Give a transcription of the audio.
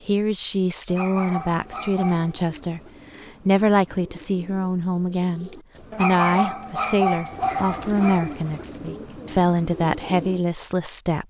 Here is she still on a back street of Manchester, never likely to see her own home again. And I, a sailor, off for America next week, fell into that heavy, listless step.